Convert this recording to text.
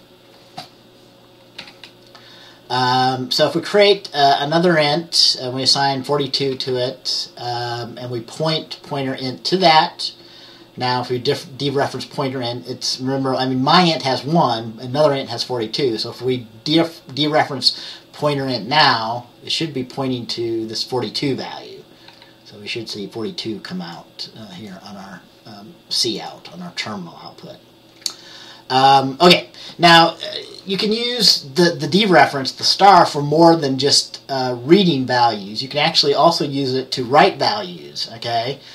So if we create another int and we assign 42 to it, and we point pointer int to that, now if we dereference pointer int, it's, remember, I mean, my int has 1, another int has 42, so if we dereference pointer int now, it should be pointing to this 42 value. So we should see 42 come out here on our cout, on our terminal output. Okay, now you can use the dereference, the star, for more than just reading values. You can actually also use it to write values, okay?